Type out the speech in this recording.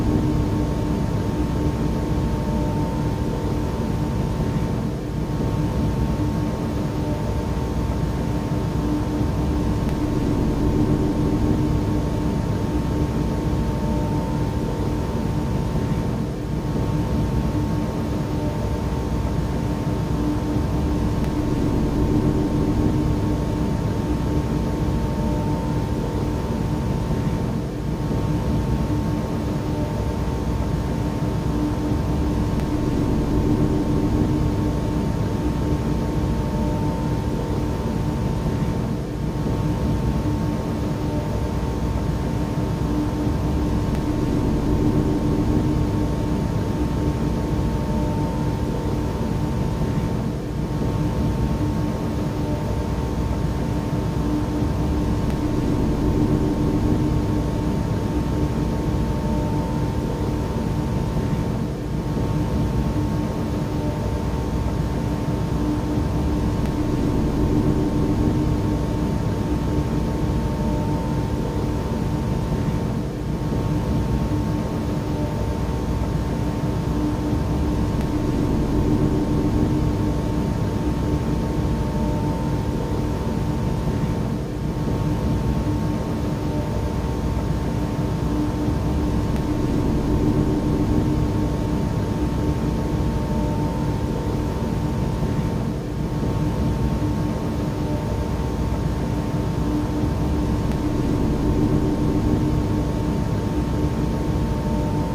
(no speech)